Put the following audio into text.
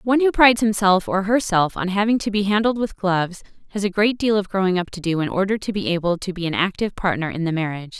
One who prides himself or herself on having to be handled with gloves has a great deal of growing up to do in order to be able to be an active partner in the marriage.